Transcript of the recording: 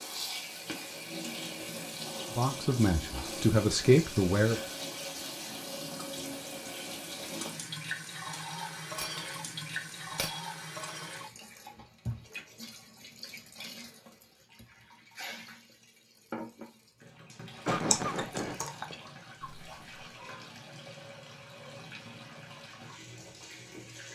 Box of matches. To have escaped the wearer.